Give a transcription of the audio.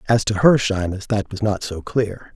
As to her shyness, that was not so clear.